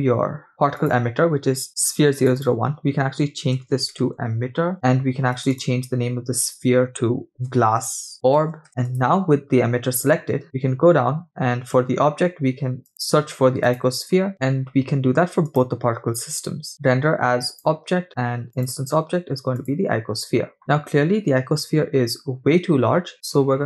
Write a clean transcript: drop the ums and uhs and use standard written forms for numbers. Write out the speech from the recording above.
your particle emitter, which is sphere 001, we can actually change this to emitter, and we can actually change the name of the sphere to glass orb. And now with the emitter selected, we can go down, and for the object we can search for the icosphere, and we can do that for both the particle systems. Render as object, and instance object is going to be the icosphere. Now clearly the icosphere is way too large, so we're going